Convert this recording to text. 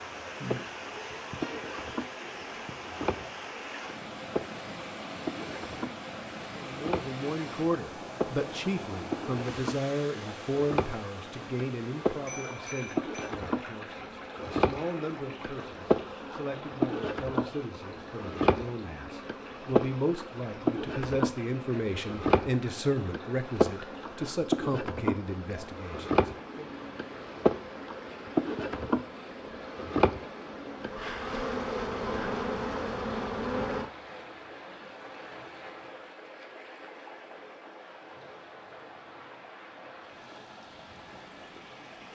More than one quarter, but chiefly from the desire in foreign powers to gain an improper ascendant in our councils. A small number of persons, selected by their fellow citizens from the general mass, will be most likely to possess the information and discernment requisite to such complicated investigations.